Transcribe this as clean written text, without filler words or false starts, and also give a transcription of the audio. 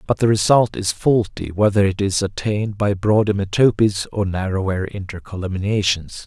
but the result is faulty whether it is attained by broad emetopes or narrower intercolumniations.